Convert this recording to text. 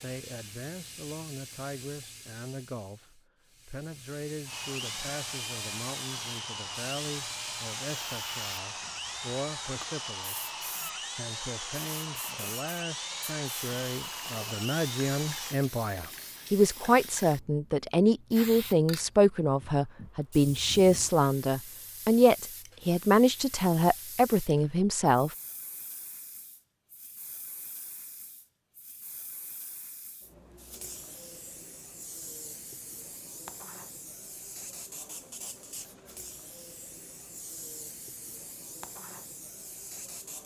They advanced along the Tigris and the Gulf, penetrated through the passes of the mountains into the valley of Escachal, or Persepolis, and profaned the last sanctuary of the Magian Empire. He was quite certain that any evil things spoken of her had been sheer slander, and yet he had managed to tell her everything of himself.